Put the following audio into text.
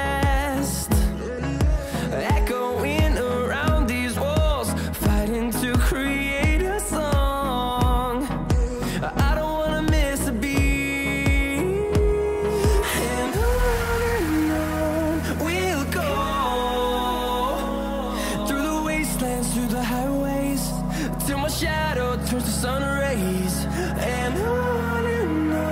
Echoing around these walls, fighting to create a song. I don't wanna miss a beat. And on we'll go, through the wastelands, through the highways, till my shadow turns to sun rays. And on